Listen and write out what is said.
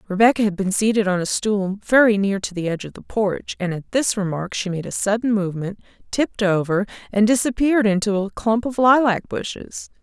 Rebecca had been seated on a stool very near to the edge of the porch, and at this remark she made a sudden movement, tipped over, and disappeared into a clump of lilac bushes.